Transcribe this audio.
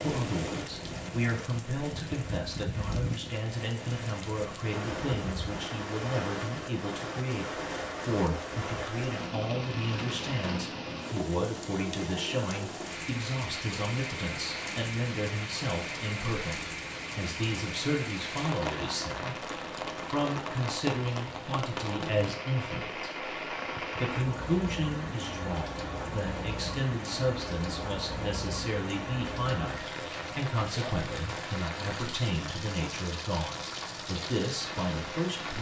Overlords, we are compelled to confess that God understands an infinite number of created things which he would never be able to create. For if he created all that he understands, he would, according to this showing, exhaust his omnipotence, and render himself imperfect. As these absurdities follow, it is said, from considering quantity as infinite, the conclusion is drawn that extended substance must necessarily be finite, and consequently cannot appertain to the nature of God. But this, by the first